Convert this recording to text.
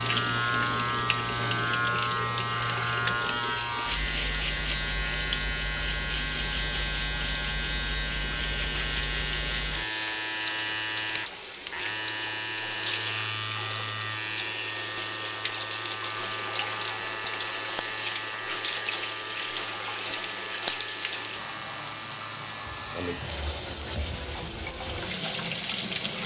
I mean,